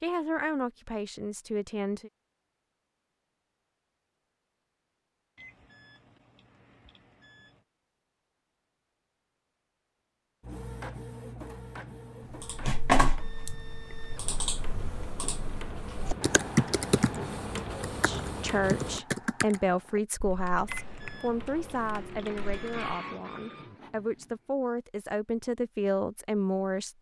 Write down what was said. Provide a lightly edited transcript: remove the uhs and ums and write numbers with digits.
She has her own occupations to attend to. Church and Belfried Schoolhouse form three sides of an irregular oblong, of which the fourth is open to the fields and moors